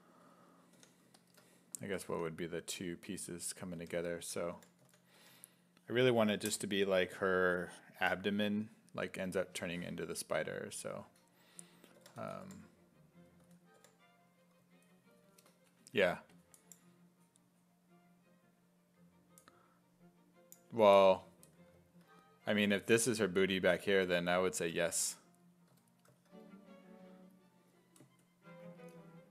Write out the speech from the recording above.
I guess what would be the two pieces coming together. So I really want it just to be like her abdomen like ends up turning into the spider. So yeah. Well, I mean, if this is her booty back here, then I would say yes.